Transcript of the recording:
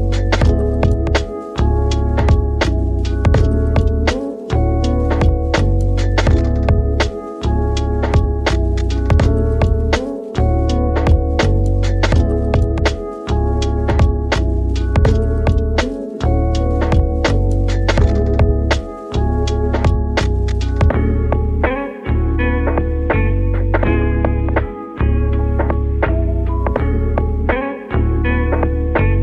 (no speech)